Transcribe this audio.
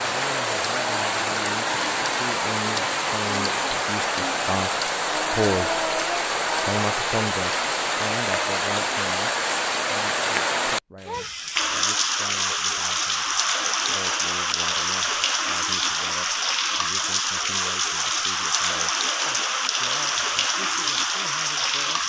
Having two incoming boosters paused. Telling mitochondria saying that the right wing and top rail is flying to the barricade. Both leaves went enough items to get up, and this is continuation of the Treaty of Versailles. So there are a distance of 300 horse